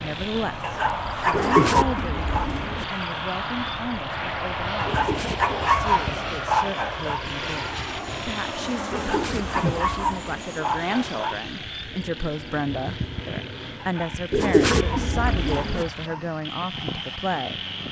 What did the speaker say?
Nevertheless, the Grand celebrated the news and was welcomed almost with open arms. Ceres is certain to have been bored. "Perhaps she's beginning to consider whether she's neglected her grandchildren," interposed Brenda, and as her parents were decidedly opposed to her going often to the play.